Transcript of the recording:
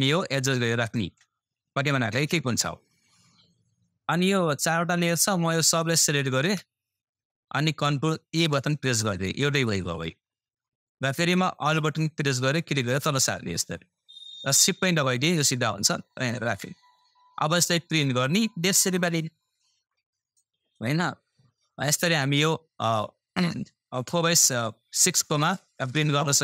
यो adjust गरेर राख्ने बटेमा राखेको के हुन्छ अनि यो चारवटा लेयर छ म यो सबले सिलेक्ट गरे अनि कन्ट्रोल ए बटन प्रेस गर्दै एउटै भयो भाइ र फेरि म अल बटन प्रेस गरे क्लिक गरेर तल सार्ने यसरी र शिफ्ट पनि दबाइदिए यो सिधा हुन्छ राखे अब यसलाई प्रिन्ट गर्ने त्यसरी बारे हैन यसरी हामी यो 4/6 कोमा प्रिन्ट गर्न